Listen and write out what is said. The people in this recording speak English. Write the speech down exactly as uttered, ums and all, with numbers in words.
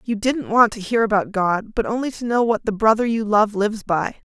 You didn't want to hear about God, but only to know what the brother you love lives by.